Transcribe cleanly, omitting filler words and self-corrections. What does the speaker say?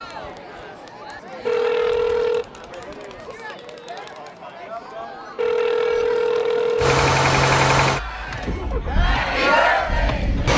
(no speech)